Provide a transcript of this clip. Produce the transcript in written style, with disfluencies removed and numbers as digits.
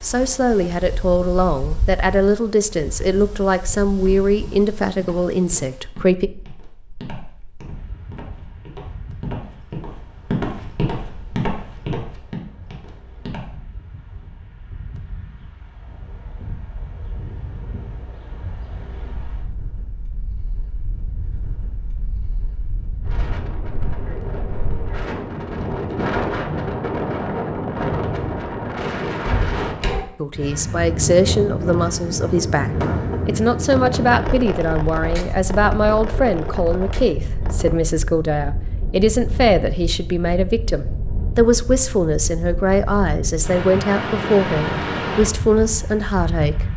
So slowly had it toiled along that at a little distance it looked like some weary, indefatigable insect creeping. By exertion of the muscles of his back. "It's not so much about Biddy that I'm worrying as about my old friend Colin McKeith," said Mrs. Kildare. "It isn't fair that he should be made a victim." There was wistfulness in her grey eyes as they went out before her, wistfulness and heartache.